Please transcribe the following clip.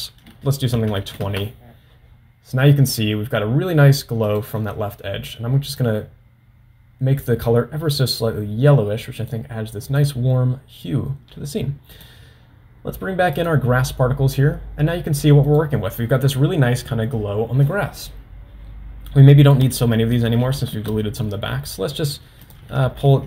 let's do something like 20. So now you can see we've got a really nice glow from that left edge, and I'm just going to make the color ever so slightly yellowish, which I think adds this nice warm hue to the scene. Let's bring back in our grass particles here, and now you can see what we're working with. We've got this really nice kind of glow on the grass. We maybe don't need so many of these anymore since we've deleted some of the backs. So let's just pull